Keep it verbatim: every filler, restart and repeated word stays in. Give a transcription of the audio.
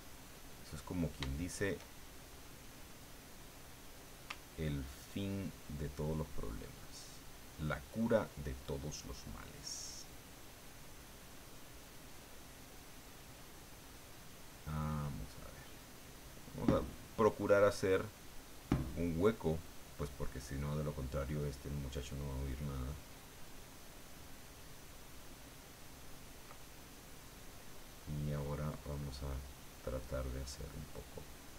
Eso es como quien dice el fin de todos los problemas, la cura de todos los males. Vamos a ver. Vamos a procurar hacer un hueco, pues porque si no, de lo contrario, este muchacho no va a oír nada. Y ahora vamos a tratar de hacer un poco